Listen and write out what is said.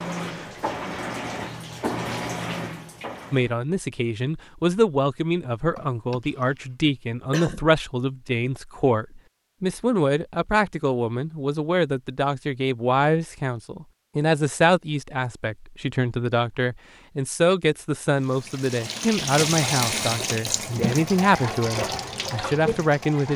Made on this occasion was the welcoming of her uncle, the Archdeacon, on the threshold of Dane's court. Miss Winwood, a practical woman, was aware that the doctor gave wise counsel, and as a southeast aspect, she turned to the doctor, and so gets the sun most of the day. Get him out of my house, doctor, and if anything happened to him, I should have to reckon with it.